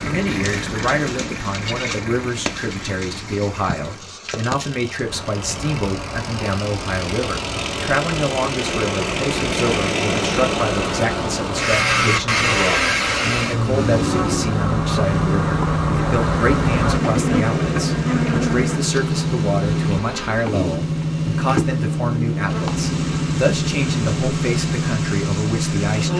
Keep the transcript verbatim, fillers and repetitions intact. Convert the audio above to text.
For many years, the writer lived upon one of the river's tributaries to the Ohio, and often made trips by steamboat up and down the Ohio River. Traveling along this river, a close observer will be struck by the exactness of the stratifications of the rock, and in the cold that is to be seen on each side of the river. They built great dams across the outlets, which raised the surface of the water to a much higher level, and caused them to form new outlets, thus changing the whole face of the country over which the ice